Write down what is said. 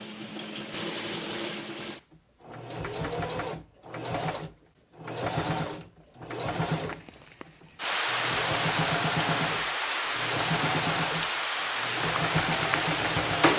(no speech)